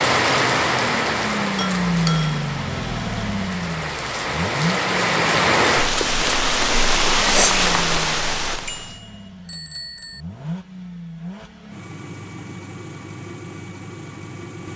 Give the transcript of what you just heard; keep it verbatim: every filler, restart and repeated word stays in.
(no speech)